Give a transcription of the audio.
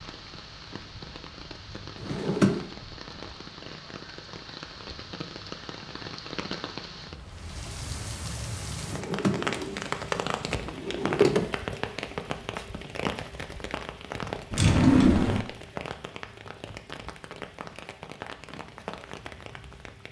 (no speech)